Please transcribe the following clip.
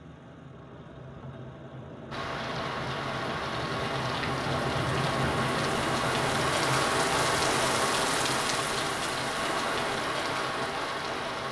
(no speech)